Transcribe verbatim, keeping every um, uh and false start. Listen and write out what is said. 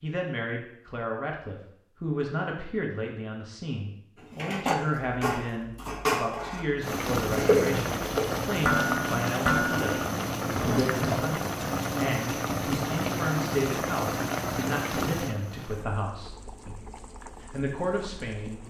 He then married Clara Ratcliffe, who has not appeared lately on the scene, owing to her having been about two years before the Restoration claimed by an elder and whose infirm state of health did not permit him to quit the house. In the court of Spain,